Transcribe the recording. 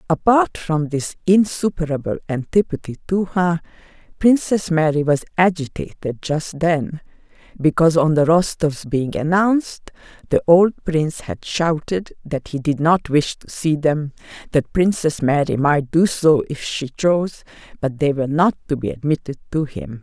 Apart from this insuperable antipathy to her, Princess Mary was agitated just then, because on the Rostovs being announced, the old prince had shouted that he did not wish to see them, that Princess Mary might do so if she chose, but they were not to be admitted to him.